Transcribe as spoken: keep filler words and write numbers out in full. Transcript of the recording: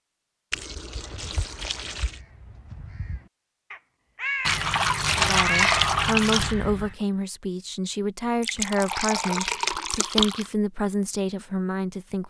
Her emotion overcame her speech, and she retired to her apartment to thank you from the present state of her mind to think